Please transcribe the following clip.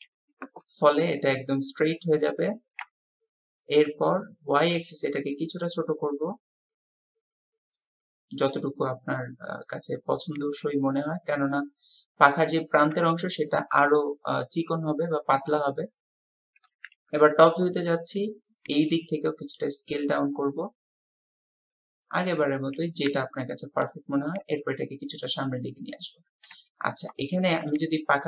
ফলে এটা একদম স্ট্রেইট হয়ে যাবে। এরপর ওয়াই অ্যাক্সিস এটাকে কিছুটা ছোট করব, যতটুকু আপনার কাছে পছন্দসই মনে হয়, কেননা পাখার যে প্রান্তের অংশ সেটা আরো চিকন হবে বা পাতলা হবে। এবার টপ ভিউতে যাচ্ছি, এই দিক থেকেও কিছুটা স্কেল ডাউন করব আগেবারের মতোই, যেটা আপনার কাছে পারফেক্ট মনে হয়। এরপর এটাকে কিছুটা সামনের দিকে নিয়ে আসবো। আচ্ছা, এখানে আমি যদি পাখা